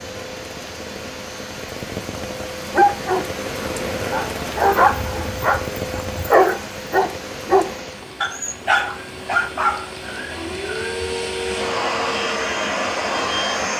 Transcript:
(no speech)